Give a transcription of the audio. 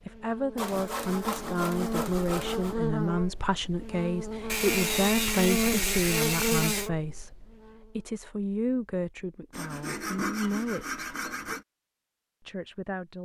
If ever there was undisguised admiration in a man's passionate gaze, it was there plain to be seen on that man's face. It is for you, Gertrude MacDowell, and you know it. Church without